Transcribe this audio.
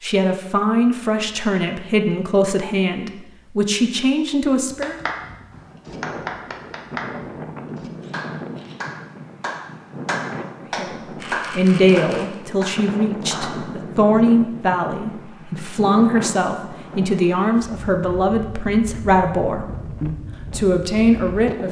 She had a fine, fresh turnip hidden close at hand, which she changed into a spirit. And dale till she reached the thorny valley and flung herself into the arms of her beloved Prince Ratibor to obtain a writ of